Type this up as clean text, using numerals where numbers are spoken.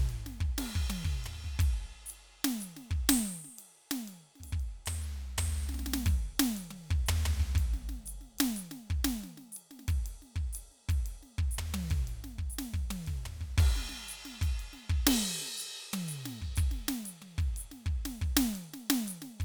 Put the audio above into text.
(no speech)